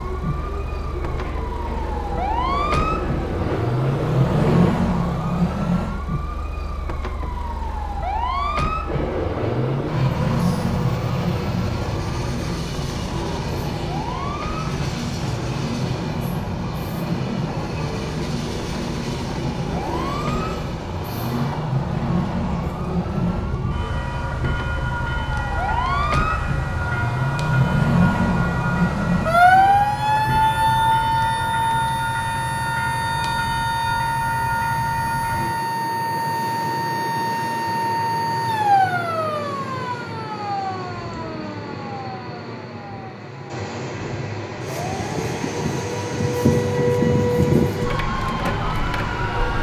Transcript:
(no speech)